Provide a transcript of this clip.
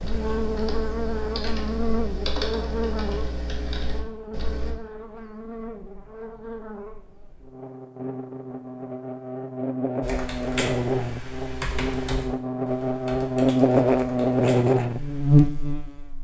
(no speech)